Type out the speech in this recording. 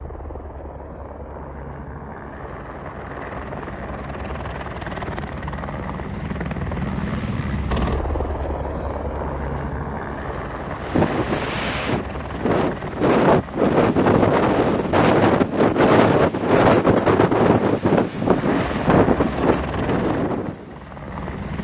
(no speech)